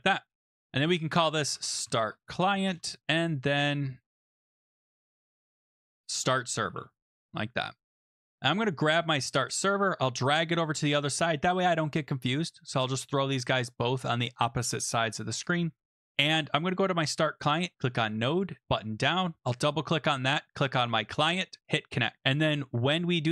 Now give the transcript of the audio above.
that. And then we can call this start client and then start server like that. I'm going to grab my start server. I'll drag it over to the other side. That way I don't get confused. So I'll just throw these guys both on the opposite sides of the screen. And I'm going to go to my start client, click on node, button down. I'll double click on that, click on my client, hit connect. And then when we do